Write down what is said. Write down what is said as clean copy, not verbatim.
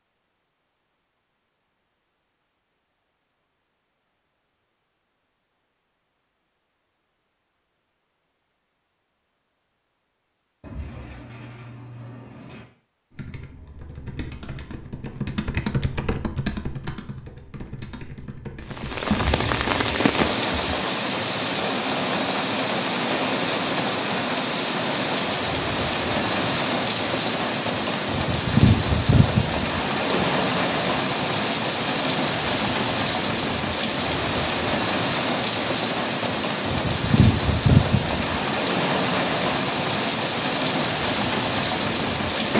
(no speech)